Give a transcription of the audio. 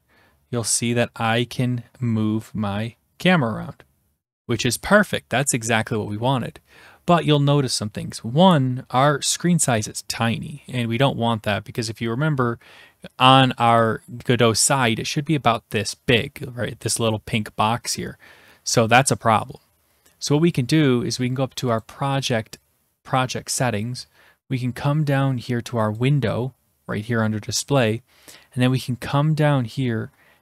you'll see that I can move my camera around, which is perfect. That's exactly what we wanted. But you'll notice some things. One, our screen size is tiny, and we don't want that because if you remember on our Godot side, it should be about this big, right? This little pink box here. So that's a problem. So what we can do is we can go up to our project settings. We can come down here to our window right here under display, and then we can come down here